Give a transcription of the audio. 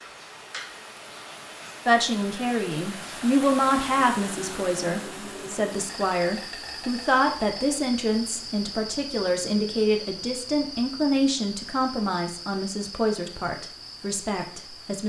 "Fetching and carrying you will not have, Mrs. Poyser," said the squire, who thought that this entrance into particulars indicated a distant inclination to compromise on Mrs. Poyser's part. Respect, as